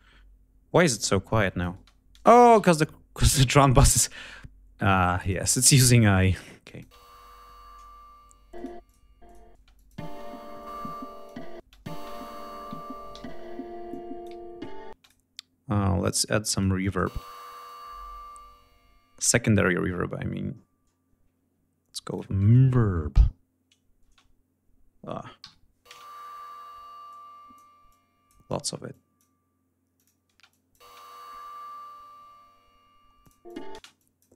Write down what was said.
Why is it so quiet now? Oh, because the drum bus is... yes, it's using I. Okay. Let's add some reverb. Secondary reverb, I mean. Let's go with reverb. Lots of it.